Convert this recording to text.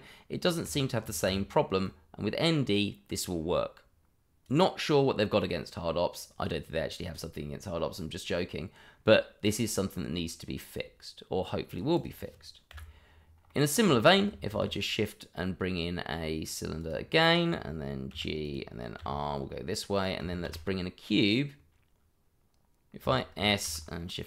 it doesn't seem to have the same problem, and with ND, this will work. Not sure what they've got against Hardops. I don't think they actually have something against Hardops, I'm just joking. But this is something that needs to be fixed, or hopefully will be fixed. In a similar vein, if I just shift and bring in a cylinder again, and then G, and then R, we'll go this way, and then let's bring in a cube. If I S and shift